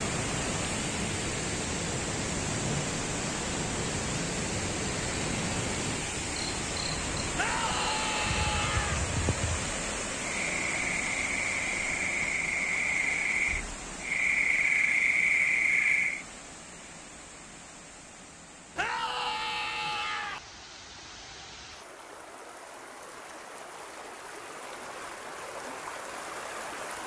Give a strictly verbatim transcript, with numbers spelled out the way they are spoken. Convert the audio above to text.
(no speech)